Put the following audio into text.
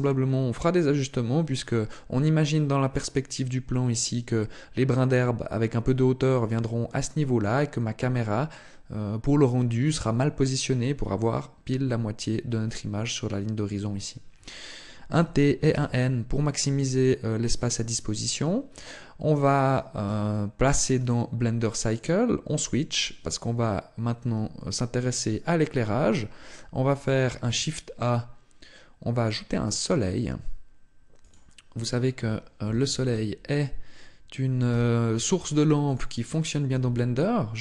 Probablement on fera des ajustements puisque on imagine dans la perspective du plan ici que les brins d'herbe avec un peu de hauteur viendront à ce niveau-là et que ma caméra pour le rendu sera mal positionnée pour avoir pile la moitié de notre image sur la ligne d'horizon ici. Un T et un N pour maximiser l'espace à disposition. On va placer dans Blender Cycle, on switch parce qu'on va maintenant s'intéresser à l'éclairage. On va faire un Shift A, on va ajouter un soleil. Vous savez que le soleil est une source de lampe qui fonctionne bien dans Blender.